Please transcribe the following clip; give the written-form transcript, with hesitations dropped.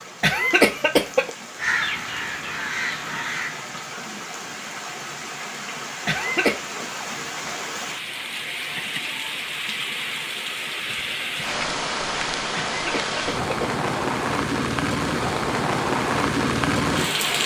(no speech)